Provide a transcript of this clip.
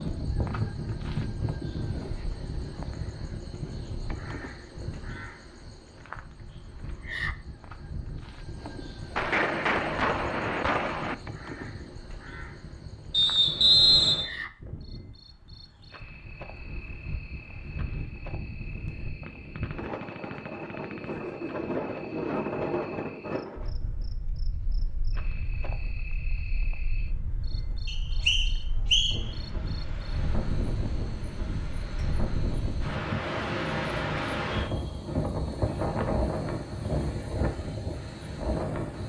(no speech)